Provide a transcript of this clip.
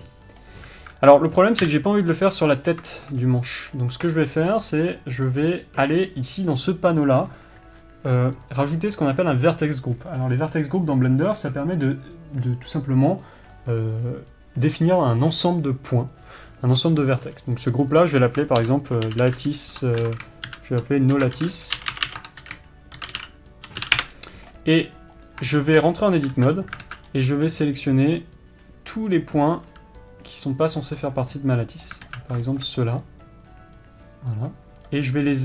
Alors le problème c'est que j'ai pas envie de le faire sur la tête du manche. Donc ce que je vais faire c'est, je vais aller ici dans ce panneau là, rajouter ce qu'on appelle un vertex group. Alors les vertex group dans Blender ça permet de tout simplement définir un ensemble de points, un ensemble de vertex. Donc ce groupe là je vais l'appeler par exemple lattice, je vais l'appeler no lattice. Et je vais rentrer en edit mode et je vais sélectionner tous les points qui ne sont pas censés faire partie de ma lattice. Par exemple ceux-là. Voilà. Et je vais les